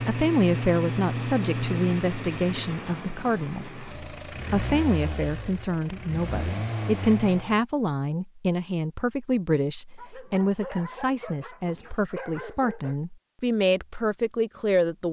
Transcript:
A family affair was not subject to the investigation of the cardinal. A family affair concerned nobody. It contained half a line in a hand perfectly British and with a conciseness as perfectly Spartan. Be made perfectly clear that the